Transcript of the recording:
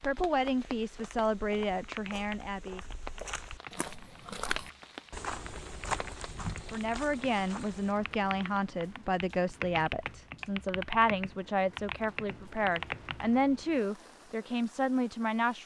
Purple Wedding Feast was celebrated at Treherne Abbey. For never again was the North Gallery haunted by the ghostly abbot. Of the paddings which I had so carefully prepared, and then too there came suddenly to my nostrils